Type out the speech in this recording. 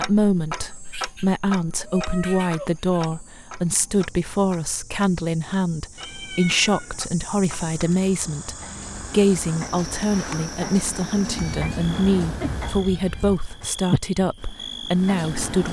that moment, my aunt opened wide the door and stood before us, candle in hand, in shocked and horrified amazement, gazing alternately at Mr. Huntingdon and me, for we had both started up and now stood